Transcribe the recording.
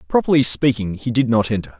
Properly speaking, he did not enter.